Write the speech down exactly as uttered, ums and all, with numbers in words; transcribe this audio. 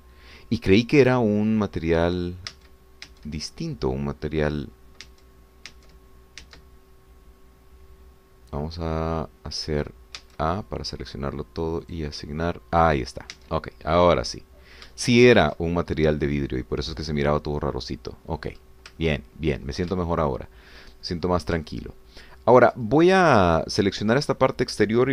Y creí que era un material distinto, un material... Vamos a hacer A para seleccionarlo todo y asignar... Ahí está. Ok, ahora sí. Sí era un material de vidrio y por eso es que se miraba todo rarocito. Ok, bien, bien. Me siento mejor ahora. Me siento más tranquilo. Ahora voy a seleccionar esta parte exterior